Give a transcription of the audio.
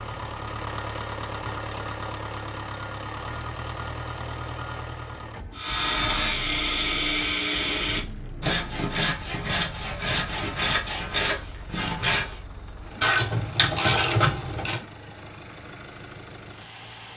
(no speech)